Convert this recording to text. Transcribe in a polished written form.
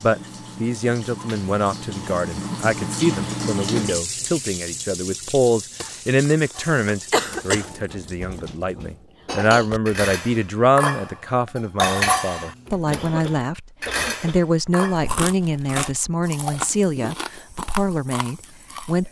But these young gentlemen went off to the garden. I could see them from the window, tilting at each other with poles in a mimic tournament. Grief touches the young but lightly. And I remember that I beat a drum at the coffin of my own father. The light when I left, and there was no light burning in there this morning when Celia, the parlor maid, went